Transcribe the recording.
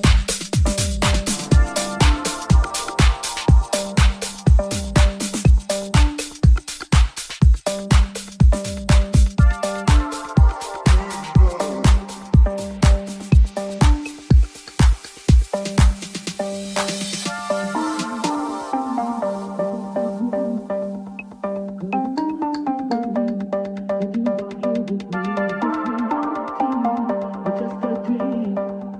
(no speech)